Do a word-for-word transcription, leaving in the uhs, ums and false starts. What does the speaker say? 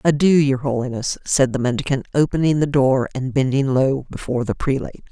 "Adieu, your holiness," said the mendicant, opening the door and bending low before the prelate.